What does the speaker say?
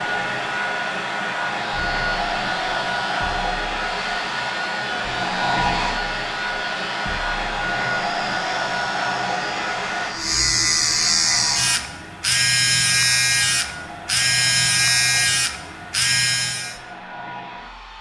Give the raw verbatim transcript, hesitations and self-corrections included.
(no speech)